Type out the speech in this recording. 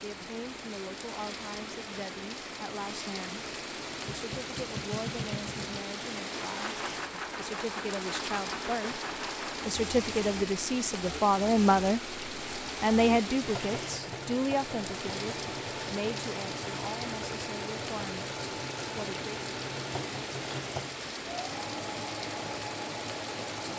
They obtained from the local archives at Vevey at Lausanne the certificate of Lord de Lance's marriage in exile, the certificate of his child's birth, the certificate of the decease of the father and mother, and they had duplicates, duly authenticated, made to answer all necessary requirements. What a great success!